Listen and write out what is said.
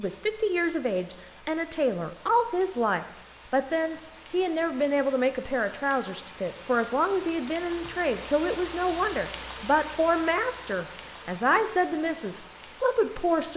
He was 50 years of age and a tailor all his life. But then, he had never been able to make a pair of trousers to fit for as long as he had been in the trade, so it was no wonder. But poor master! As I said to Missus, what would poor Sir